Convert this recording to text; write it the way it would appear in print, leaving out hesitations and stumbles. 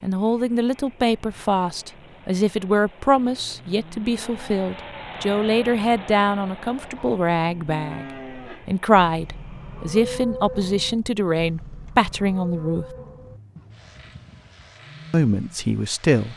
and holding the little paper fast, as if it were a promise yet to be fulfilled, Jo laid her head down on a comfortable rag bag and cried, as if in opposition to the rain pattering on the roof. For moments he was still,